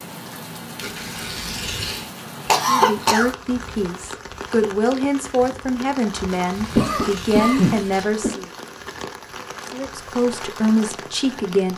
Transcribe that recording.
The earth be peace, goodwill henceforth from heaven to men, begin and never cease. Lips close to Irma's cheek again,